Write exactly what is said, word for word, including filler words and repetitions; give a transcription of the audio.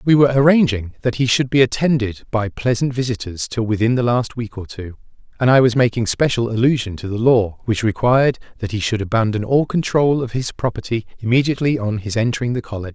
We were arranging that he should be attended by pleasant visitors till within the last week or two, and I was making special allusion to the law which required that he should abandon all control of his property immediately on his entering the college.